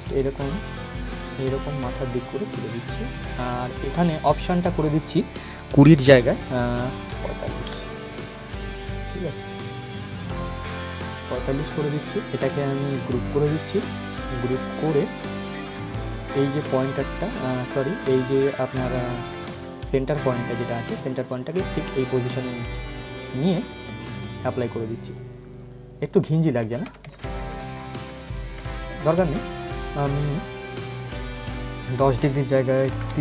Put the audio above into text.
এইরকম মাথার দিক করে তুলে দিচ্ছি। আর এখানে অপশানটা করে দিচ্ছি 20-র জায়গায় 45, ঠিক আছে, 45 করে দিচ্ছি। এটাকে আমি গ্রুপ করে দিচ্ছি। গ্রুপ করে এই যে পয়েন্টারটা এই যে আপনার সেন্টার পয়েন্টটা যেটা আছে, সেন্টার পয়েন্টটাকে ঠিক এই পজিশনে নিয়ে অ্যাপ্লাই করে দিচ্ছি। একটু ঘিঞ্জি লাগছে না, দরকার নেই। আমি 10 ডিগ্রির জায়গায়